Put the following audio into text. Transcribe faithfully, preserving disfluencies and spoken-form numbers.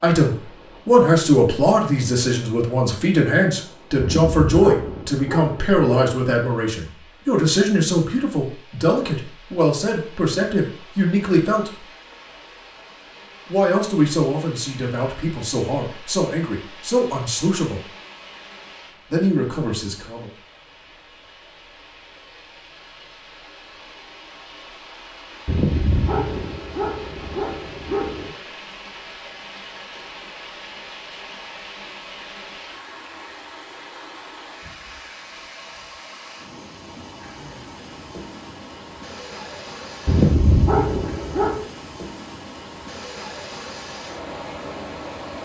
Item. One has to applaud these decisions with one's feet and hands, to jump for joy, to become paralyzed with admiration. Your decision is so beautiful, delicate, well said, perceptive, uniquely felt. Why else do we so often see devout people so hard, so angry, so unsociable? Then he recovers his calm.